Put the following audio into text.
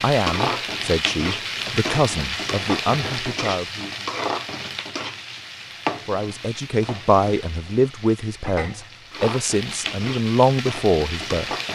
"I am," said she, "the cousin of the unhappy child for I was educated by and have lived with his parents ever since and even long before his birth.